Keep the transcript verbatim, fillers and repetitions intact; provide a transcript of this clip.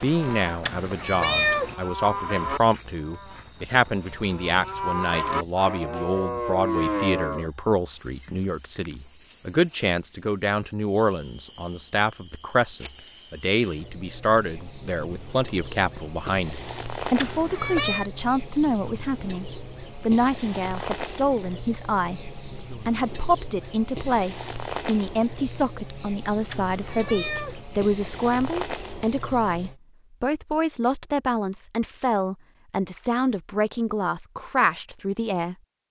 Being now out of a job, I was offered impromptu. It happened between the acts one night in the lobby of the old Broadway Theater near Pearl Street, New York City. A good chance to go down to New Orleans on the staff of the Crescent, a daily to be started there with plenty of capital behind it. And before the creature had a chance to know what was happening, the nightingale had stolen his eye and had popped it into place in the empty socket on the other side of her beak. There was a scramble and a cry. Both boys lost their balance and fell, and the sound of breaking glass crashed through the air.